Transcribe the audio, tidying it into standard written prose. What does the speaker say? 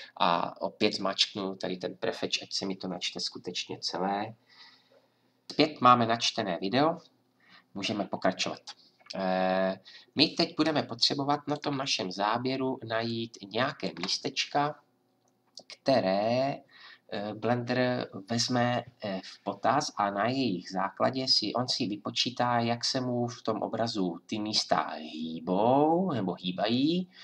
A opět zmačknu tady ten prefetch, ať se mi to načte skutečně celé. Zpět máme načtené video, můžeme pokračovat. My teď budeme potřebovat na tom našem záběru najít nějaké místečka, které Blender vezme v potaz a na jejich základě on si vypočítá, jak se mu v tom obrazu ty místa hýbou nebo hýbají